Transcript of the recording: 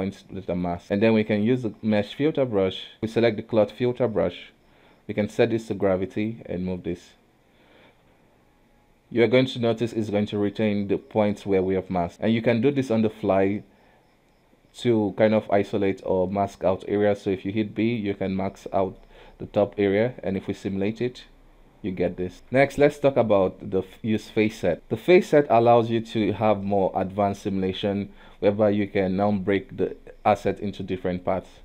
with the mask. And then we can use the mesh filter brush. We select the cloth filter brush. We can set this to gravity and move this. You are going to notice it's going to retain the points where we have masked. And you can do this on the fly to kind of isolate or mask out areas. So if you hit B, you can mask out the top area, and if we simulate it, you get this. Next, let's talk about the use face set. The face set allows you to have more advanced simulation, whereby you can now break the asset into different parts.